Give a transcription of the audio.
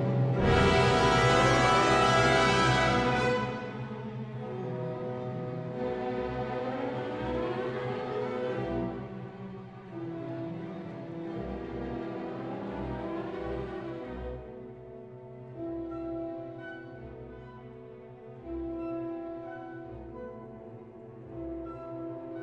(no speech)